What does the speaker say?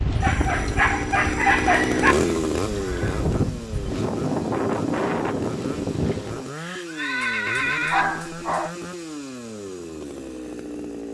(no speech)